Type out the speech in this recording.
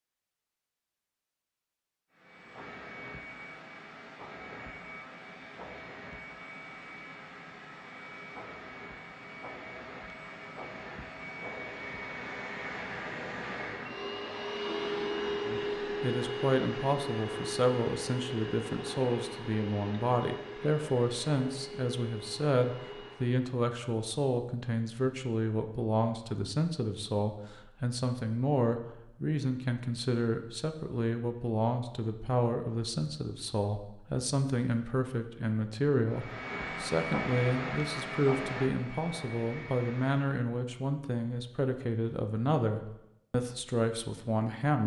It is quite impossible for several essentially different souls to be in one body. Therefore, since, as we have said, the intellectual soul contains virtually what belongs to the sensitive soul, and something more, reason can consider separately what belongs to the power of the sensitive soul, as something imperfect and material. Secondly, this is proved to be impossible by the manner in which one thing is predicated of another. Smith strikes with one hammer